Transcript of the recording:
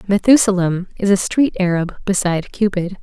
Methusalem is a street Arab beside Cupid.